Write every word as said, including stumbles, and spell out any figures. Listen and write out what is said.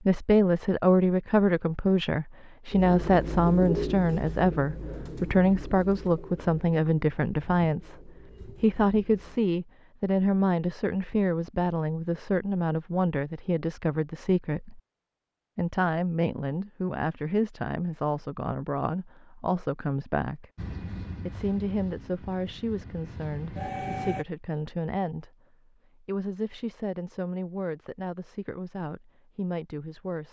Miss Bayliss had already recovered her composure. She now sat somber and stern as ever, returning Spargo's look with something of indifferent defiance. He thought he could see that in her mind a certain fear was battling with a certain amount of wonder that he had discovered the secret. In time, Maitland, who after his time has also gone abroad, also comes back. It seemed to him that so far as she was concerned, the secret had come to an end. It was as if she said in so many words that now the secret was out, he might do his worst.